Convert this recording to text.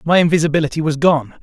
My invisibility was gone,